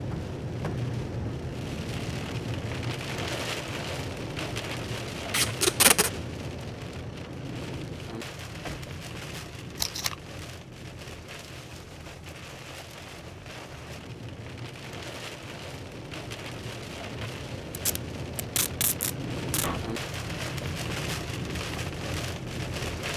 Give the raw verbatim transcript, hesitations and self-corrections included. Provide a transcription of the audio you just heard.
(no speech)